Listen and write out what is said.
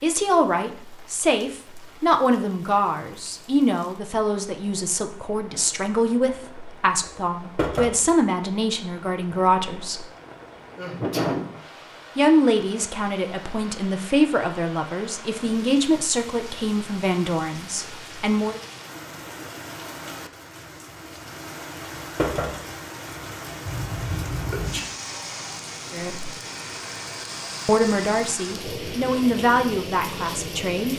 Is he all right? Safe? Not one of them gars. You know, the fellows that use a silk cord to strangle you with? Asked Thong, who had some imagination regarding garroters. Young ladies counted it a point in the favor of their lovers if the engagement circlet came from Van Doren's, and more... Mortimer Darcy, knowing the value of that class of trade,